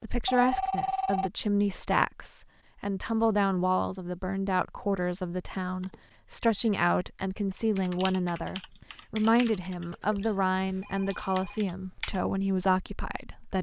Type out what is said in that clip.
The picturesqueness of the chimney stacks and tumble-down walls of the burned-out quarters of the town, stretching out and concealing one another, reminded him of the Rhine and the Colosseum when he was occupied, i.e.